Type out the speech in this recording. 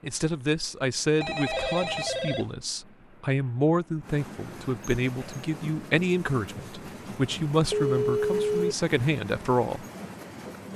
Instead of this, I said with conscious feebleness, I am more than thankful to have been able to give you any encouragement, which you must remember comes from me secondhand after all.